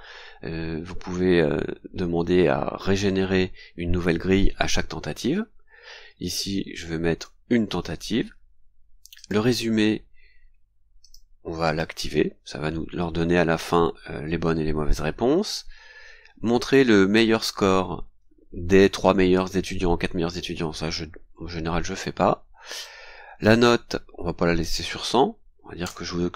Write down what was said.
Vous pouvez demander à régénérer une nouvelle grille à chaque tentative. Ici, je vais mettre une tentative. Le résumé, on va l'activer. Ça va nous leur donner à la fin les bonnes et les mauvaises réponses. Montrer le meilleur score des 3 meilleurs étudiants, 4 meilleurs étudiants, ça en général je fais pas. La note, on va pas la laisser sur 100. On va dire que je veux